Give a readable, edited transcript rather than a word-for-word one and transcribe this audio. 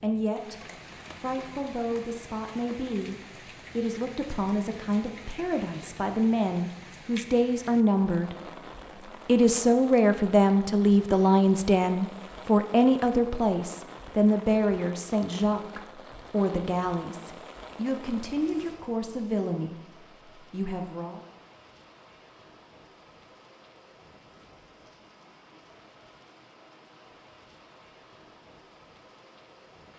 And yet, frightful though this spot may be, it is looked upon as a kind of paradise by the men whose days are numbered. It is so rare for them to leave the lion's den for any other place than the barrier Saint Jacques or the galleys. You have continued your course of villainy. You have wrought.